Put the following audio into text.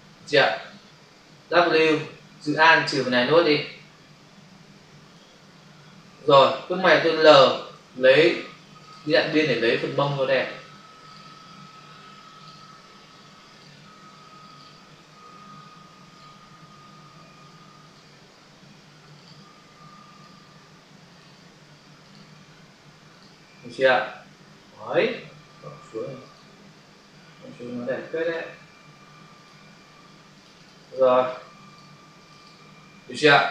gì ạ? W chữ an trừ phần này nốt đi. Rồi, lúc này tôi L lấy đi đoạn biên để lấy phần mông nó đẹp. Được chưa ạ? Đấy, bỏ xuống nó đẹp phết đấy. Rồi, được chưa ạ?